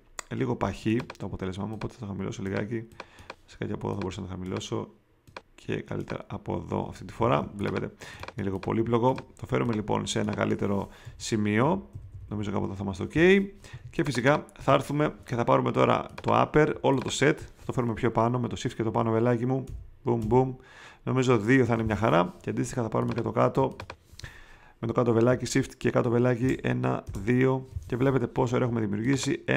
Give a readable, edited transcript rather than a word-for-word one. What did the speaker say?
λίγο παχύ το αποτέλεσμα μου, οπότε θα το χαμηλώσω λιγάκι. Σε κάτι από εδώ θα μπορούσα να το χαμηλώσω και καλύτερα από εδώ αυτή τη φορά. Βλέπετε, είναι λίγο πολύπλοκο. Το φέρουμε λοιπόν σε ένα καλύτερο σημείο. Νομίζω κάπου εδώ θα είμαστε ok. Και φυσικά θα έρθουμε και θα πάρουμε τώρα το upper, όλο το set. Θα το φέρουμε πιο πάνω με το shift και το πάνω βελάκι μου. Boom, boom. Νομίζω 2 θα είναι μια χαρά. Και αντίστοιχα θα πάρουμε και το κάτω. Με το κάτω βελάκι shift και κάτω βελάκι 1, 2. Και βλέπετε πόσο ωραίο έχουμε δημιουργήσει.